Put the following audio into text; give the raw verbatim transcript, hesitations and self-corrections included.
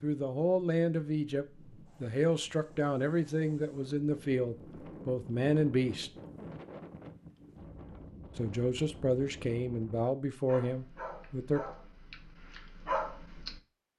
through the whole land of Egypt. The hail struck down everything that was in the field, both man and beast. So Joseph's brothers came and bowed before him with their